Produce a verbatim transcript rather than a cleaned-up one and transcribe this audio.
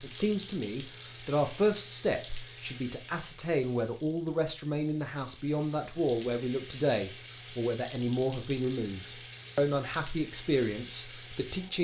It seems to me that our first step should be to ascertain whether all the rest remain in the house beyond that wall where we look today, or whether any more have been removed. An unhappy experience, the teaching